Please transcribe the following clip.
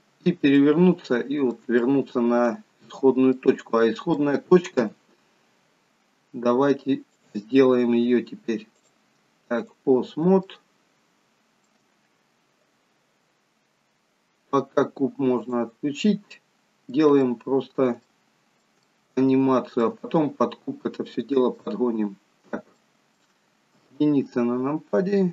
и перевернуться, и вот вернуться на исходную точку. А исходная точка, давайте сделаем ее теперь. Так, POS-мод. Пока куб можно отключить. Делаем просто анимацию, а потом под куб это все дело подгоним. Так, единица на нампаде.